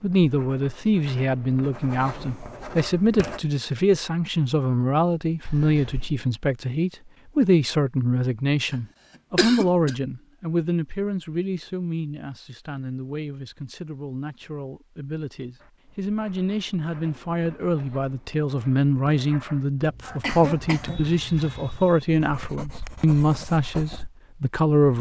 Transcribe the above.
But neither were the thieves he had been looking after. They submitted to the severe sanctions of a morality familiar to Chief Inspector Heat with a certain resignation. Of humble origin, and with an appearance really so mean as to stand in the way of his considerable natural abilities, his imagination had been fired early by the tales of men rising from the depth of poverty to positions of authority and affluence, having mustaches, the color of